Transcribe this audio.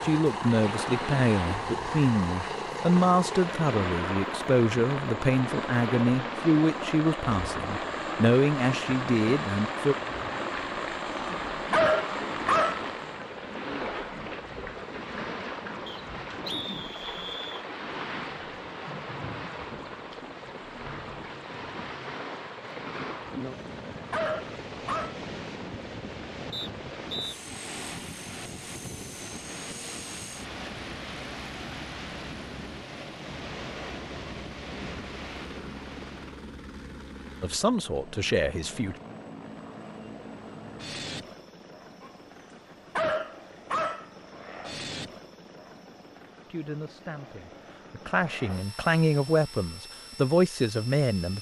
She looked nervously pale, but queenly, and mastered thoroughly the exposure of the painful agony through which she was passing, knowing as she did and of some sort to share his future. In the stamping, the clashing and clanging of weapons, the voices of men and the